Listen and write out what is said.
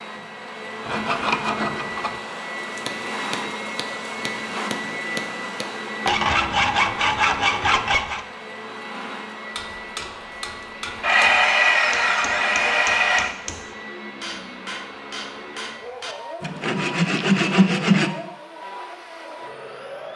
(no speech)